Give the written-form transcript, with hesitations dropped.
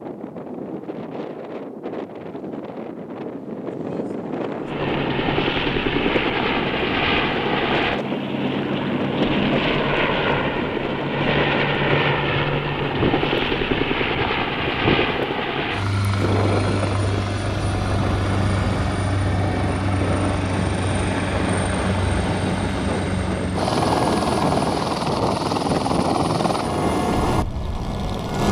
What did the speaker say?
(no speech)